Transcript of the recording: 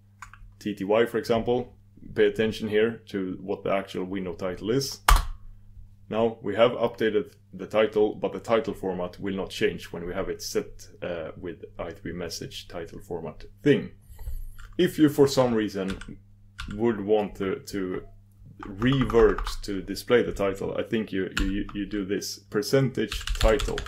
TTY, for example. Pay attention here to what the actual window title is. Now we have updated the title, but the title format will not change when we have it set with I3 message title format thing. If you for some reason would want to revert to display the title, I think you do this % title